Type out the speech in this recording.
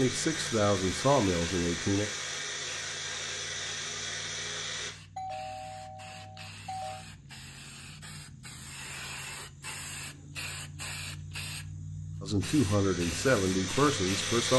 6,000 sawmills in Atena. $1,270 persons per sawmill.